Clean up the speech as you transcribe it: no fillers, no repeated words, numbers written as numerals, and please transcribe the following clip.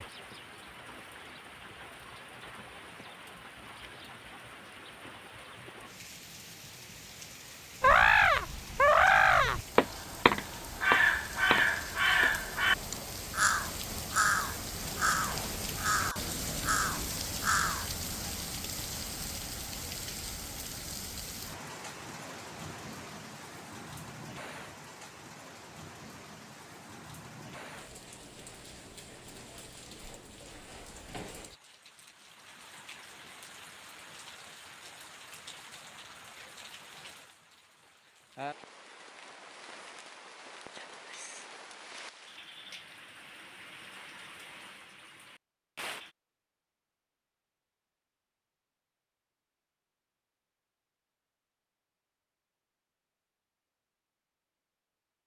(no speech)